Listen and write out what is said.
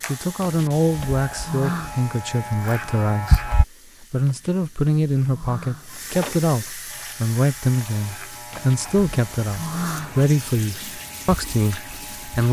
She took out an old black silk handkerchief and wiped her eyes, but instead of putting it in her pocket, kept it out, and wiped them again, and still kept it out, ready for use. Fox 2